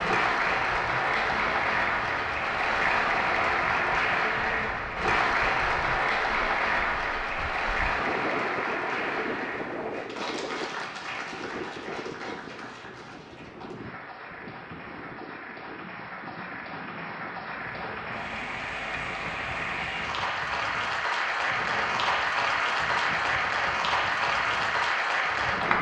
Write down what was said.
(no speech)